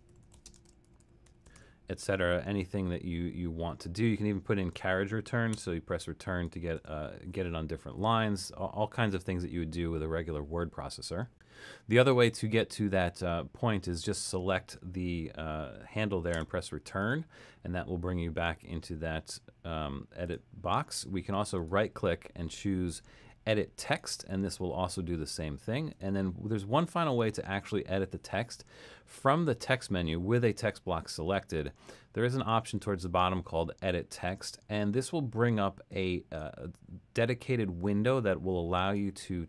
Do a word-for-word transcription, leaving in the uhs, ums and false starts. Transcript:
et cetera. Anything that you you want to do. You can even put in carriage return, so you press return to get uh, get it on different lines. All, all kinds of things that you would do with a regular word processor. The other way to get to that uh, point is just select the uh, handle there and press return, and that will bring you back into that um, edit box. We can also right click and choose edit text, and this will also do the same thing. And then there's one final way to actually edit the text. From the text menu with a text block selected, there is an option towards the bottom called edit text, and this will bring up a uh, dedicated window that will allow you to